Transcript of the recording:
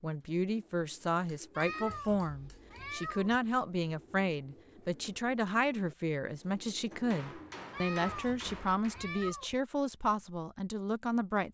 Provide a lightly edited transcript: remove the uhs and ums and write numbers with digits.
When Beauty first saw his frightful form, she could not help being afraid, but she tried to hide her fear as much as she could. When they left her, she promised to be as cheerful as possible and to look on the bright